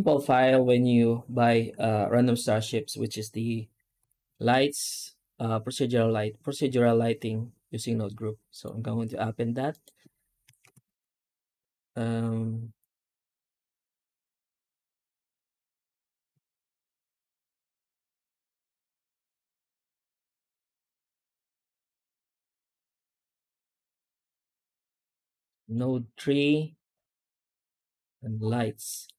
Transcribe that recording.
file when you buy Random Starships, which is the lights, procedural lighting using Node Group. So I'm going to append that. Node 3 and lights.